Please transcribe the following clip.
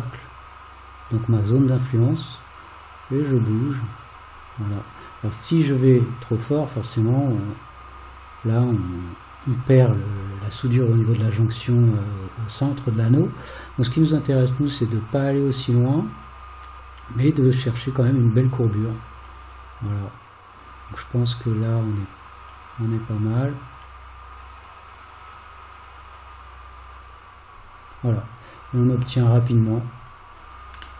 donc ma zone d'influence, et je bouge. Voilà. Alors si je vais trop fort, forcément, là on perd la soudure au niveau de la jonction au centre de l'anneau. Donc ce qui nous intéresse, nous, c'est de ne pas aller aussi loin, mais de chercher quand même une belle courbure. Voilà. Donc je pense que là on est pas mal. Voilà. Et on obtient rapidement